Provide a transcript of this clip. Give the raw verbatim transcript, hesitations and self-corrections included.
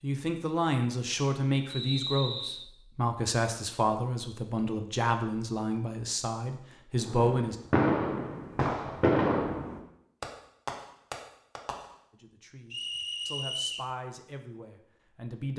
Do you think the lions are sure to make for these groves? Malchus asked his father, as with a bundle of javelins lying by his side, his bow in his edge of the trees, still have spies everywhere, and to be